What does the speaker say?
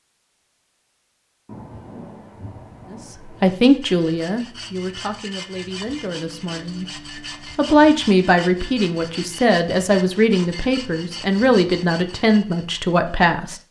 Yes. I think, Julia, you were talking of Lady Lindor this morning. Oblige me by repeating what you said, as I was reading the papers, and really did not attend much to what passed.